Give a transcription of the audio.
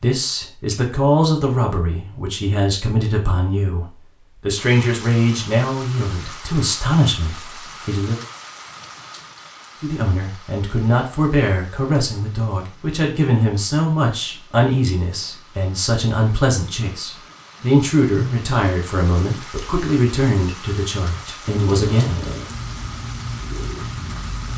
This is the cause of the robbery which he has committed upon you." The stranger's rage now yielded to astonishment. He delivered it to the owner, and could not forbear caressing the dog, which had given him so much uneasiness and such an unpleasant chase. The intruder retired for a moment, but quickly returned to the charge, and was again